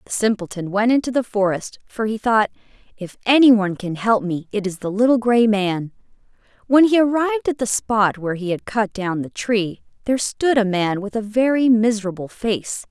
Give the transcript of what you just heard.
The simpleton went into the forest, for he thought, "If anyone can help me, it is the little gray man." When he arrived at the spot where he had cut down the tree, there stood a man with a very miserable face.